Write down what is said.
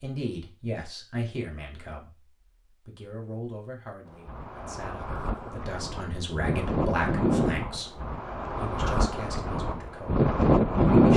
Indeed, yes, I hear, Man-cub. Bagheera rolled over hurriedly and sat up, the dust on his ragged, black flanks. He was just casting his winter coat.